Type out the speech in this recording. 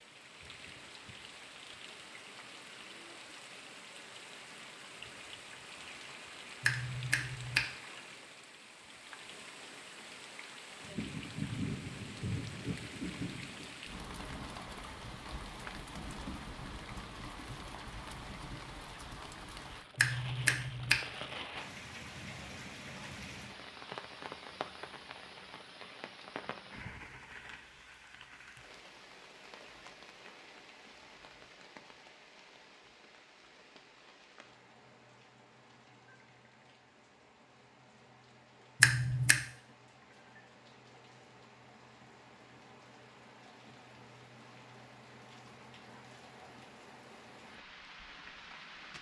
(no speech)